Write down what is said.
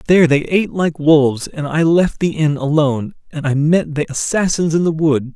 There they ate like wolves, and I left the inn alone, and I met the assassins in the wood.